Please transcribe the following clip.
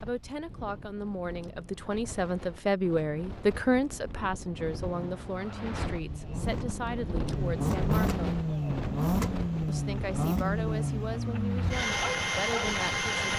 About 10 o'clock on the morning of the 27th of February, the currents of passengers along the Florentine streets set decidedly towards San Marco. I think I see Bardo as he was when he was young, better than that picture